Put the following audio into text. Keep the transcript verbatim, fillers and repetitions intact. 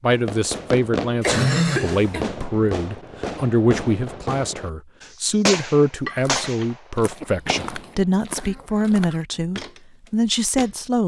spite of this favored lancer, the label prude, under which we have classed her, suited her to absolute perfection. Did not speak for a minute or two, and then she said slowly,